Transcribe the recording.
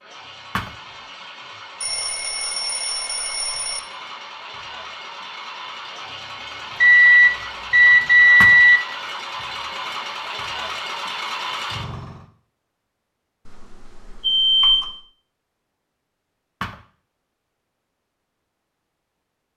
(no speech)